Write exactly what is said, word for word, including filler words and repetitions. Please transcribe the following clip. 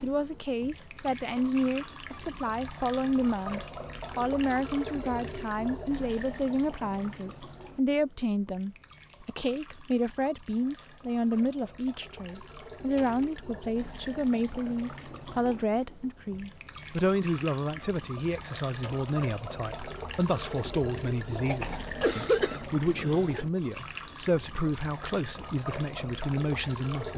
It was a case, said the engineer, of supply following demand. All Americans required time and labor-saving appliances, and they obtained them. A cake made of red beans lay on the middle of each tray, and around it were placed sugar maple leaves, coloured red and cream. But owing to his love of activity, he exercises more than any other type, and thus forestalls many diseases, with which you're already familiar, serve to prove how close is the connection between emotions and muscle.